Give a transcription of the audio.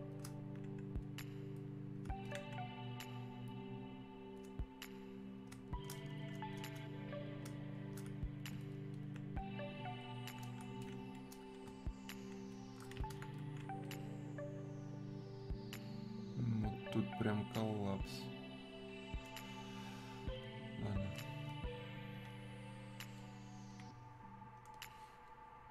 Вот тут прям коллапс. Ладно.